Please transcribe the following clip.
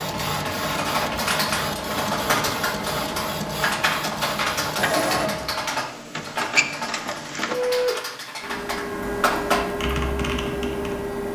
(no speech)